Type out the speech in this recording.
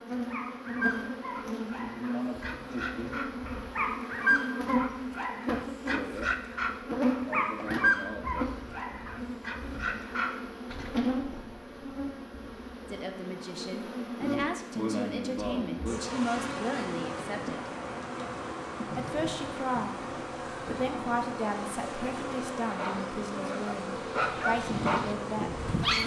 Of the magician and asked him to an entertainment which he most willingly accepted. At first she cried, but then quieted down and sat perfectly stunned in the prisoner's room, waiting to go back.